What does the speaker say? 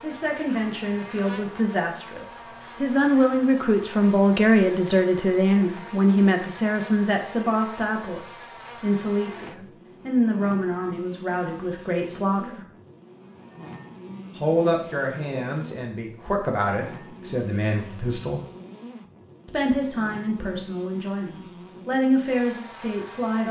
His second venture in the field was disastrous. His unwilling recruits from Bulgaria deserted to the enemy when he met the Saracens at Sebastopol in Cilicia, and the Roman army was routed with great slaughter. "Hold up your hands and be quick about it," said the man with the pistol. He spent his time in personal enjoyment, letting affairs of state slide